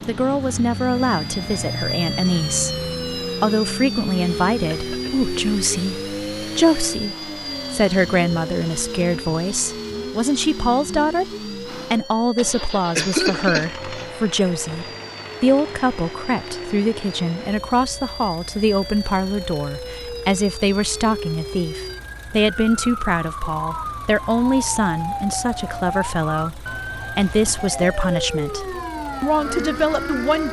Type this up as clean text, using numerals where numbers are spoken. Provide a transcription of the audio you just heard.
The girl was never allowed to visit her Aunt Anise. Although frequently invited, "Oh, Josie, Josie," said her grandmother in a scared voice. Wasn't she Paul's daughter? And all this applause was for her, for Josie. The old couple crept through the kitchen and across the hall to the open parlor door, as if they were stalking a thief. They had been too proud of Paul, their only son and such a clever fellow, and this was their punishment. Wrong to develop the one